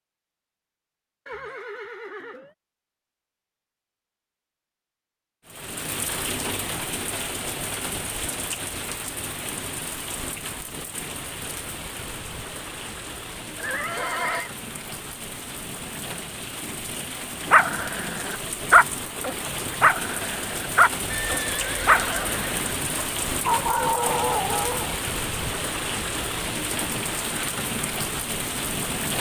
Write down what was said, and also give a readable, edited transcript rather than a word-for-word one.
(no speech)